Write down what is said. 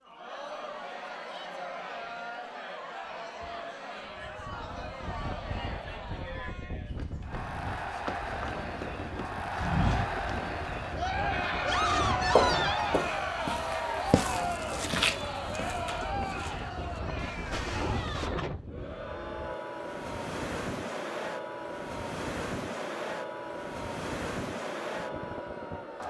(no speech)